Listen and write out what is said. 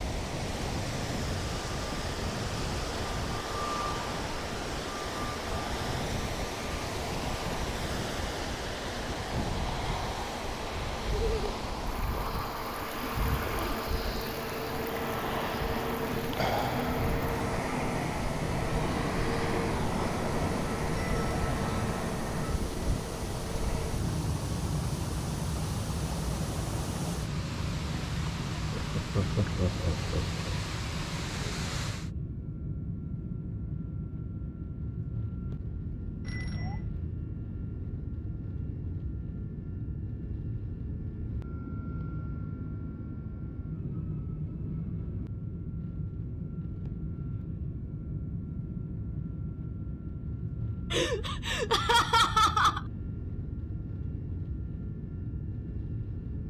(no speech)